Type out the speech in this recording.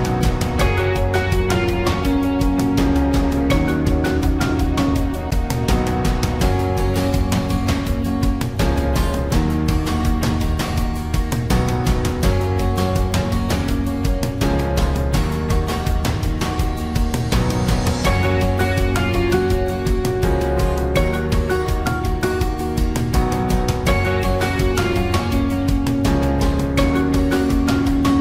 (no speech)